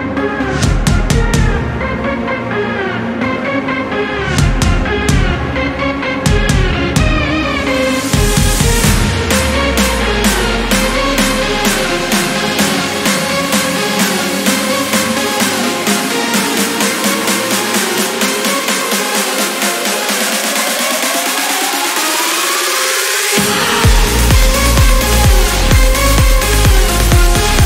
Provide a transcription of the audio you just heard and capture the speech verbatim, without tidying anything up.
(no speech)